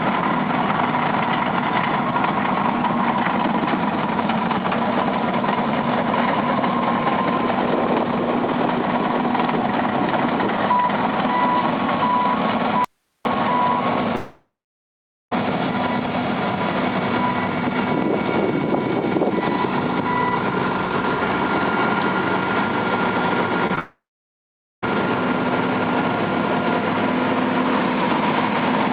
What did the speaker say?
(no speech)